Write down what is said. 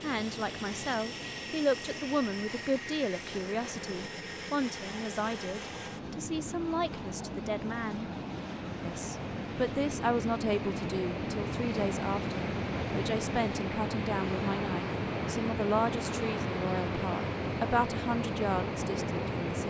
and, like myself, he looked at the woman with a good deal of curiosity, wanting, as I did, to see some likeness to the dead man. Yes, but this I was not able to do till 3 days after, which I spent in cutting down with my knife some of the largest trees in the royal park, about 100 yards distant from the city.